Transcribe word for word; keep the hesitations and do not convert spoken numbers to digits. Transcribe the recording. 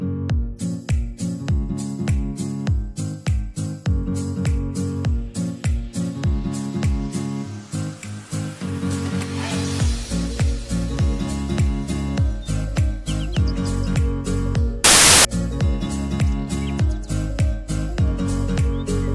(no speech)